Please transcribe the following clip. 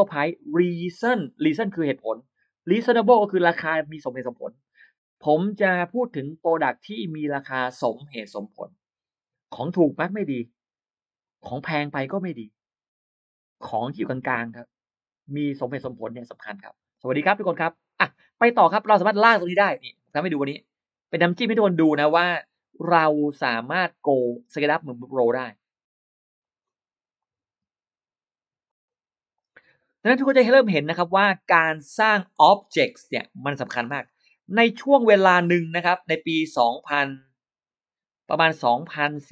price reason คือเหตุผล reasonable ก็คือราคามีสมเหตุสมผลผมจะพูดถึง product ที่มีราคาสมเหตุสมผลของถูกมากไม่ดีของแพงไปก็ไม่ดีของที่อยู่กลางๆครับมีสมเหตุสมผลเนี่ยสำคัญครับสวัสดีครับทุกคนครับไปต่อครับเราสามารถลากตรงนี้ได้นี่ทำให้ดูวันนี้เป็นน้ำจิ้มให้ทุกคนดูนะว่าเราสามารถ go scale up เหมือน Pro ได้ดังนั้นทุกคนจะเริ่มเห็นนะครับว่าการสร้าง objects เนี่ยมันสำคัญมากในช่วงเวลาหนึ่งนะครับในปีประมาณ